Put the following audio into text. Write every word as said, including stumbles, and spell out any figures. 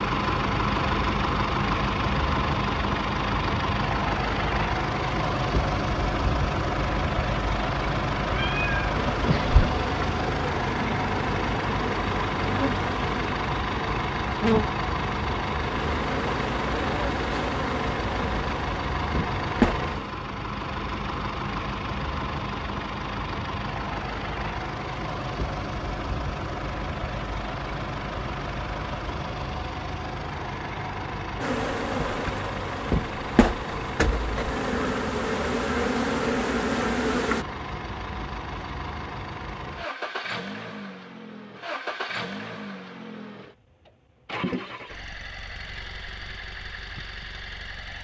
(no speech)